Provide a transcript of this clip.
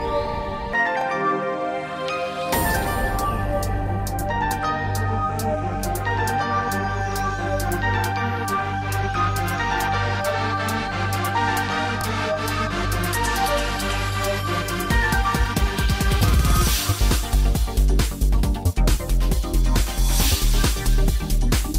(no speech)